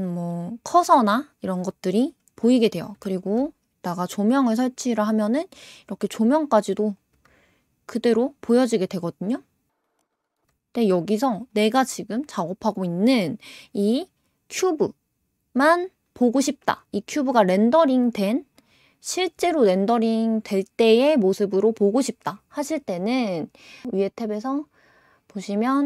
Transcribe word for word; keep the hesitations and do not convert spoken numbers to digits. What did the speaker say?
뭐 커서나 이런 것들이 보이게 돼요. 그리고 나가 조명을 설치를 하면은 이렇게 조명까지도 그대로 보여지게 되거든요. 근데 여기서 내가 지금 작업하고 있는 이 큐브만 보고 싶다. 이 큐브가 렌더링 된, 실제로 렌더링 될 때의 모습으로 보고 싶다 하실 때는 위에 탭에서 보시면